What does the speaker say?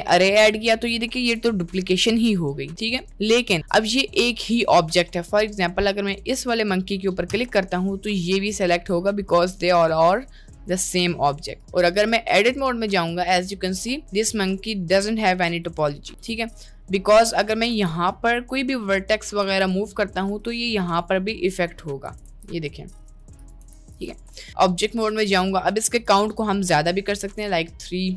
अरे ऐड किया तो ये देखिए ये तो डुप्लीकेशन ही हो गई, ठीक है। लेकिन अब ये एक ही ऑब्जेक्ट है। फॉर एग्जांपल अगर मैं इस वाले मंकी के ऊपर क्लिक करता हूँ तो ये भी सेलेक्ट होगा because they are the same object. और अगर मैं एडिट मोड में जाऊंगा, as you can see this monkey doesn't have any topology, ठीक है। बिकॉज अगर मैं यहाँ पर कोई भी वर्टेक्स वगैरह मूव करता हूँ तो ये यहाँ पर भी इफेक्ट होगा, ये देखें, ठीक है। ऑब्जेक्ट मोड में जाऊंगा, अब इसके काउंट को हम ज्यादा भी कर सकते हैं, लाइक 3